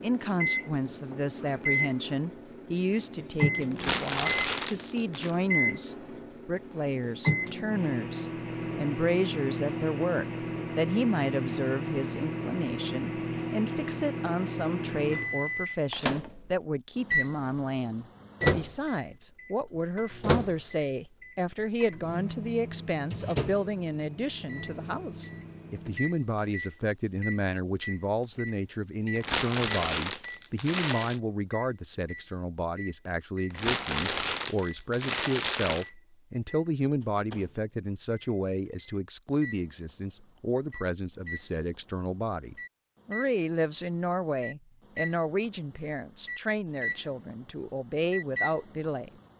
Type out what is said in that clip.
In consequence of this apprehension, he used to take him to Bath to see joiners, bricklayers, turners, and braziers at their work, that he might observe his inclination and fix it on some trade or profession that would keep him on land. Besides, what would her father say after he had gone to the expense of building an addition to the house? If the human body is affected in a manner which involves the nature of any external body, the human mind will regard the said external body as actually existing, or as present to itself, until the human body be affected in such a way as to exclude the existence or the presence of the said external body. Marie lives in Norway, and Norwegian parents train their children to obey without delay.